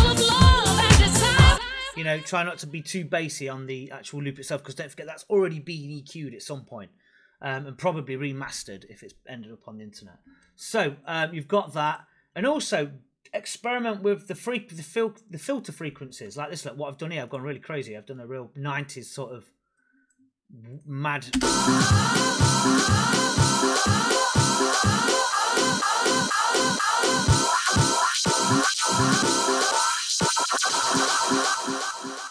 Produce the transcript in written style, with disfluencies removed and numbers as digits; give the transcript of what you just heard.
You know, try not to be too bassy on the actual loop itself, because don't forget that's already been EQ'd at some point, and probably remastered if it's ended up on the internet. So you've got that, and also experiment with the filter frequencies like this. Like what I've done here, I've gone really crazy. I've done a real 90s sort of mad.